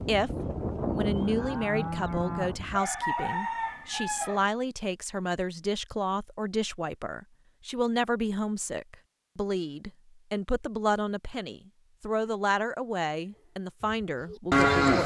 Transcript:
If, when a newly married couple go to housekeeping, she slyly takes her mother's dishcloth or dish wiper, she will never be homesick, bleed, and put the blood on a penny, throw the latter away, and the finder will get the